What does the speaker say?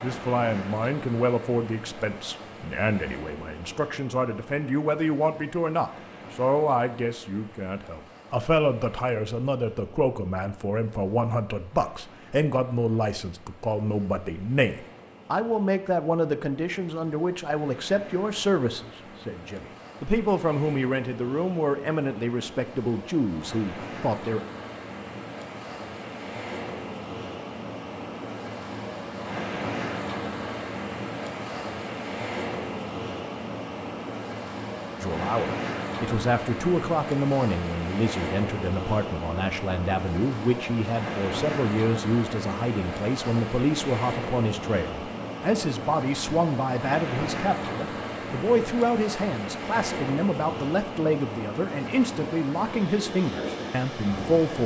This client of mine can well afford the expense. And anyway, my instructions are to defend you whether you want me to or not. So I guess you can't help. A fella that hires another to croak a man for him for $100 ain't got no license to call nobody name. I will make that one of the conditions under which I will accept your services, said Jimmy. The people from whom he rented the room were eminently respectable Jews who thought their hour. It was after 2 o'clock in the morning when Lizard entered an apartment on Ashland Avenue, which he had for several years used as a hiding place when the police were hot upon his trail. As his body swung by that of his captor, the boy threw out his hands, clasping them about the left leg of the other and instantly locking his fingers, in full force.